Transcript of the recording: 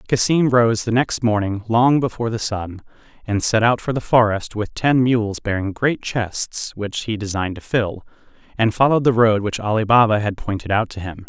Cassim rose the next morning long before the sun, and set out for the forest with 10 mules bearing great chests, which he designed to fill, and followed the road which Ali Baba had pointed out to him.